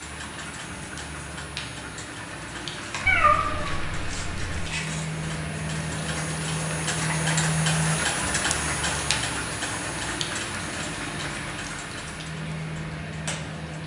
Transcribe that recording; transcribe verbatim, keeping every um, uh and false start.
(no speech)